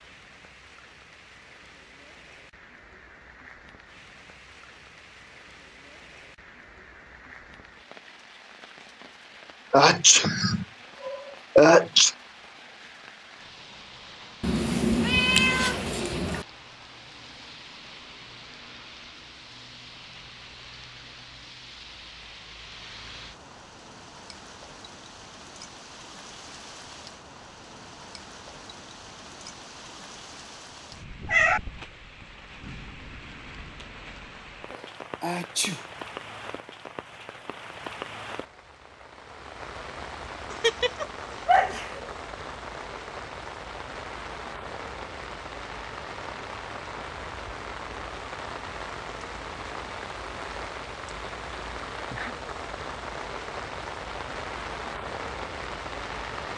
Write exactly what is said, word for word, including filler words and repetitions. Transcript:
Ach. Ach. Achoo.